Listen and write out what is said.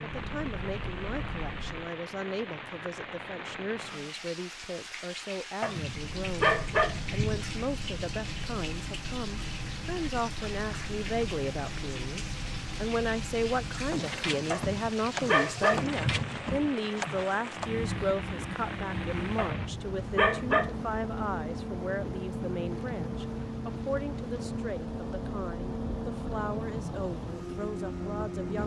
At the time of making my collection, I was unable to visit the French nurseries where these plants are so admirably grown, and whence most of the best kinds have come. Friends often ask me vaguely about peonies, and when I say what kind of peonies, they have not the least idea. In these, the last year's growth is cut back in March to within 2 to 5 eyes from where it leaves the main branch, according to the strength of the kind. The flower is open, throws up rods of young